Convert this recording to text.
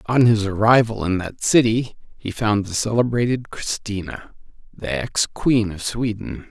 On his arrival in that city, he found the celebrated Christina, the ex-queen of Sweden.